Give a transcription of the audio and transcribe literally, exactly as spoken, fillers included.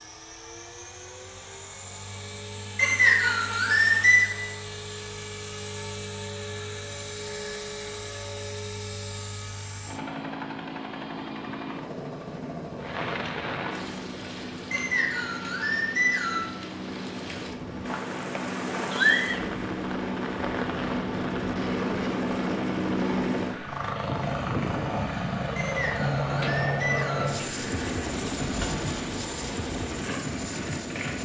(no speech)